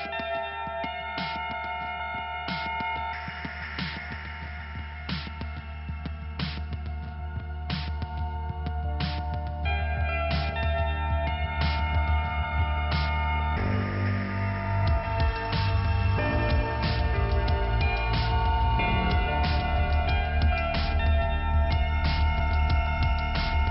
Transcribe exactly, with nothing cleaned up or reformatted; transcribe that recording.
(no speech)